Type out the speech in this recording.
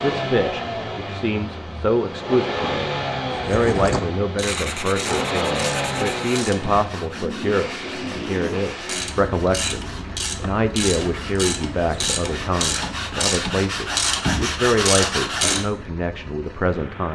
This fish, which seems so exquisite to me, very likely no better than first or second, but it seemed impossible to procure it, and here it is. Recollections, an idea which carries you back to other times, to other places, which very likely have no connection with the present time.